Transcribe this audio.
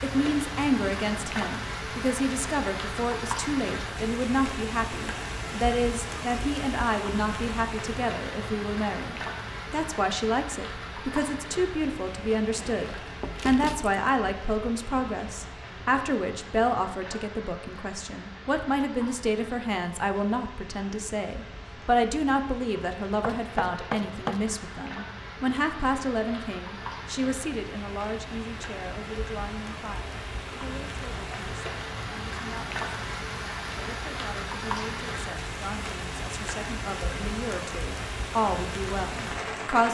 It means anger against him, because he discovered before it was too late that he would not be happy. That is, that he and I would not be happy together if we were married. That's why she likes it, because it's too beautiful to be understood. And that's why I like Pilgrim's Progress. After which, Belle offered to get the book in question. What might have been the state of her hands I will not pretend to say, but I do not believe that her lover had found anything amiss with them. When 11:30 came, she was seated in a large easy chair over the drawing room fire, with a little table on her side, and was not if her daughter could be made to accept John James as her second lover in a year or two, all would be well.